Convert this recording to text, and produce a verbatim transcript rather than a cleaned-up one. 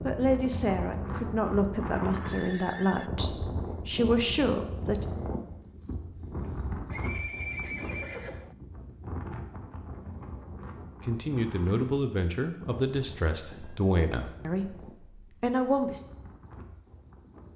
But Lady Sarah could not look at the matter in that light. She was sure that continued the notable adventure of the distressed duenna. And I won't be...